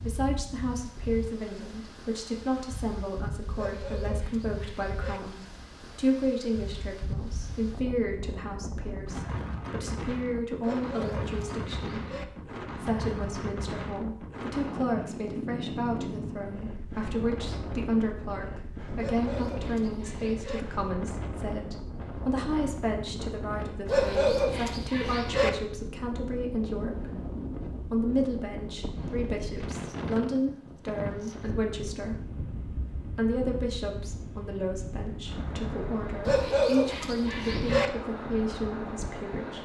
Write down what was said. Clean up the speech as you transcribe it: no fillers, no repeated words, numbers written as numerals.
Besides the House of Peers of England, which did not assemble as a court unless convoked by the Crown, 2 great English tribunals, inferior to the House of Peers, but superior to all other jurisdiction, sat in Westminster Hall. The 2 clerks made a fresh bow to the throne, after which the under-clerk, again not turning his face to the Commons, said, "On the highest bench to the right of the throne sat the 2 archbishops of Canterbury and York. On the middle bench, 3 bishops, London, Durham and Winchester, and the other bishops on the lowest bench took order, each according to the date of the creation of his peerage.